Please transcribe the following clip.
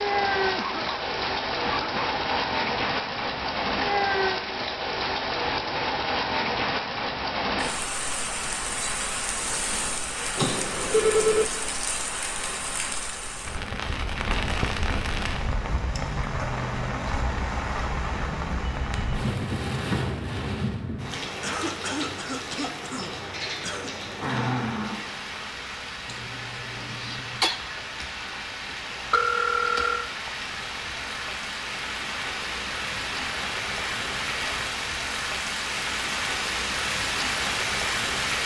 (no speech)